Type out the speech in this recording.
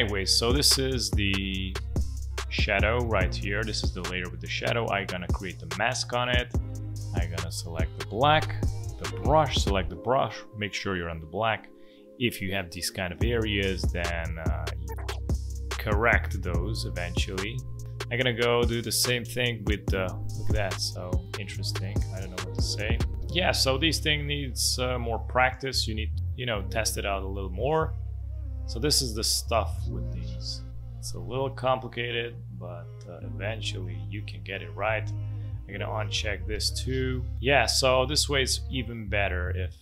Anyway, so this is the shadow right here. This is the layer with the shadow. I'm gonna create the mask on it. I'm gonna select the black, the brush, select the brush, make sure you're on the black. If you have these kind of areas, then correct those eventually. I'm gonna go do the same thing with the, look at that, so interesting. I don't know what to say. Yeah, so this thing needs more practice. You need, you know, test it out a little more. So this is the stuff with these. It's a little complicated, but eventually you can get it right. I'm gonna uncheck this too. Yeah, so this way it's even better if